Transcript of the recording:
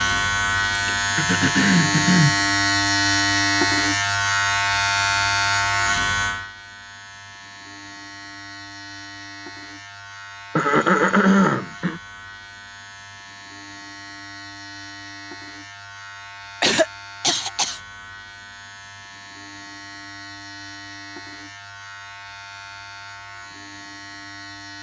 (no speech)